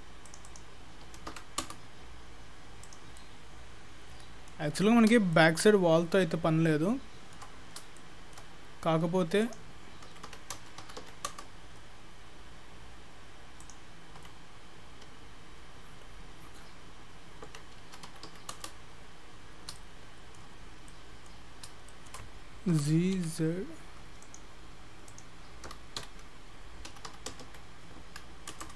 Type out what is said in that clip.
యాక్చువల్గా మనకి back side వాల్తో అయితే పని లేదు, కాకపోతే ZZ